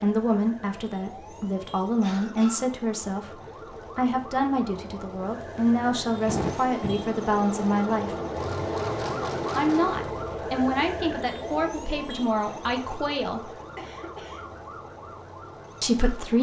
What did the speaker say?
And the woman, after that, lived all alone, and said to herself, I have done my duty to the world, and now shall rest quietly for the balance of my life. I'm not. And when I think of that horrible paper tomorrow, I quail. She put 3